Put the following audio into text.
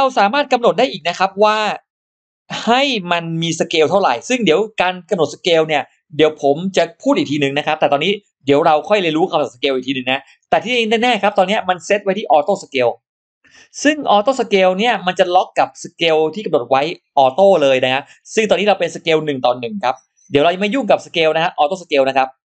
เราสามารถกำหนดได้อีกนะครับว่าให้มันมีสเกลเท่าไหร่ซึ่งเดี๋ยวการกำหนดสเกลเนี่ยเดี๋ยวผมจะพูดอีกทีนึงนะครับแต่ตอนนี้เดี๋ยวเราค่อยเรียนรู้คำสั่งสเกลอีกทีนึงนะแต่ที่แน่ๆครับตอนนี้มันเซตไว้ที่ออโต้สเกลซึ่งออโต้สเกลเนี่ยมันจะล็อกกับสเกลที่กำหนดไว้ออโต้เลยนะฮะซึ่งตอนนี้เราเป็นสเกล1:1ครับเดี๋ยวเราไม่ยุ่งกับสเกลนะฮะออโต้สเกลนะครับ